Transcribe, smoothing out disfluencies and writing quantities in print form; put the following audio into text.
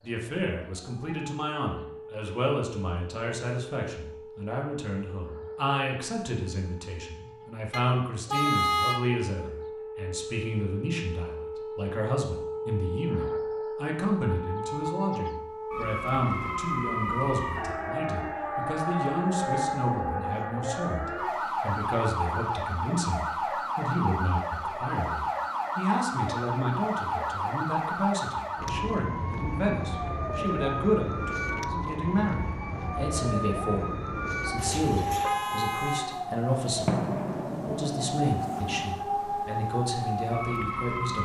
The affair was completed to my honor, as well as to my entire satisfaction, and I returned home. I accepted his invitation, and I found Christine as lovely as ever, and speaking the Venetian dialect, like her husband. In the evening, I accompanied him to his lodging, where I found that the 2 young girls were delighted because the young Swiss nobleman had no servant, and because they hoped to convince him that he would not require them. He asked me to let my daughter go to him in that capacity, assuring me that in Venice she would have good opportunities of getting married. Answer me therefore, sincerely, as a priest and an officer. What does this mean? Ancient, and the gods have endowed thee with great wisdom.